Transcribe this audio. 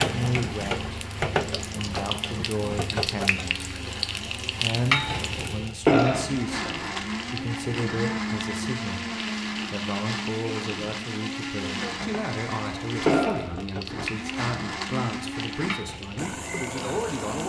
made red and out the door of the camera. And when the screen ceased, she considered it as a signal that Valancourt was about to read the prayer. To that, her eyes were fully on the unforeseen glance for the briefest moment, which had already gone away.